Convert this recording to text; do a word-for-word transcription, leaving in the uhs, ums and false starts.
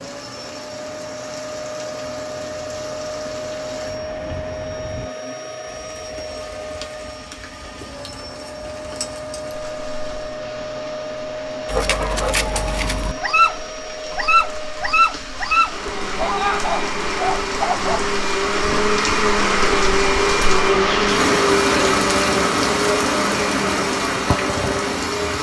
(no speech)